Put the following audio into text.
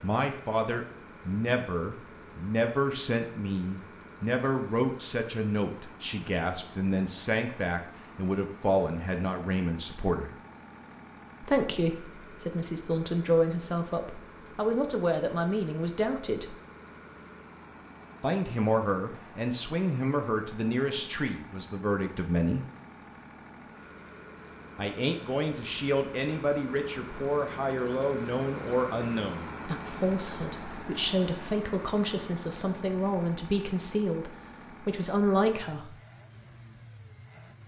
My father never wrote such a note, she gasped, and then sank back and would have fallen had not Raymond supported her. "Thank you," said Mrs. Thornton, drawing herself up. "I was not aware that my meaning was doubted." "Find him or her, and swing him or her to the nearest tree," was the verdict of many. "I ain't going to shield anybody, rich or poor, high or low, known or unknown." That falsehood, which showed a fatal consciousness of something wrong and to be concealed, which was unlike her.